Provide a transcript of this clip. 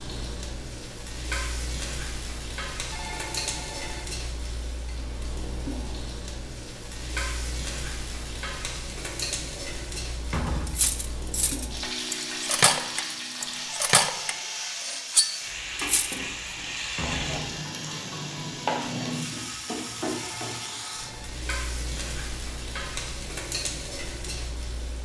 (no speech)